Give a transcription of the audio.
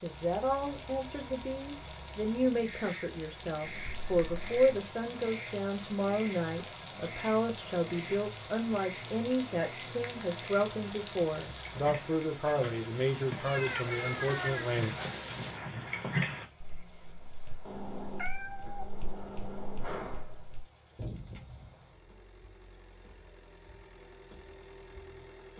"Is that all?" answered the bee. "Then you may comfort yourself, for before the sun goes down to morrow night a palace shall be built unlike any that king has dwelt in before." Without further parley the Major parted from the unfortunate landsman.